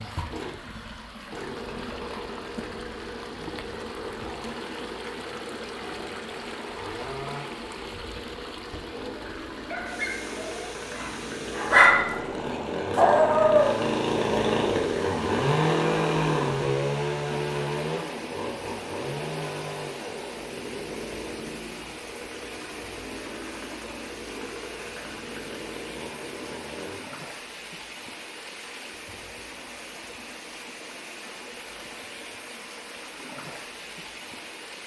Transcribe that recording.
(no speech)